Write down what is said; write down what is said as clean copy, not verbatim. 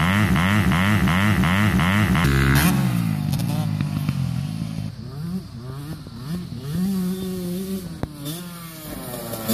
(no speech)